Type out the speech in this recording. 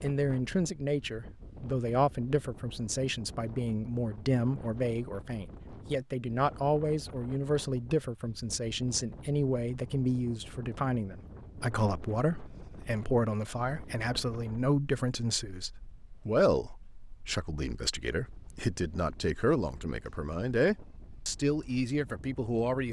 In their intrinsic nature, though they often differ from sensations by being more dim or vague or faint, yet they do not always or universally differ from sensations in any way that can be used for defining them. I call up water and pour it on the fire, and absolutely no difference ensues. Well, chuckled the investigator, it did not take her long to make up her mind, eh? Still easier for people who already